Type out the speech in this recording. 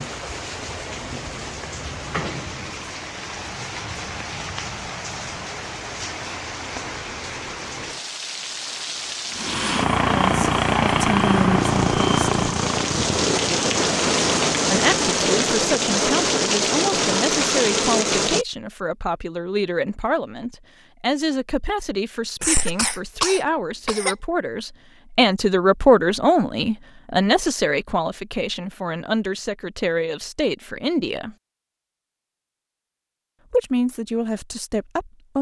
Such an encounter is almost a necessary qualification for a popular leader in Parliament, as is a capacity for speaking for 3 hours to the reporters, and to the reporters only, a necessary qualification for an Under-Secretary of State for India. Which means that you will have to step up